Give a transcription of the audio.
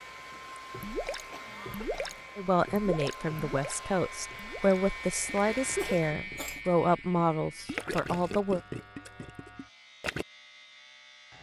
It will emanate from the West Coast, where with the slightest care, grow up models for all the world.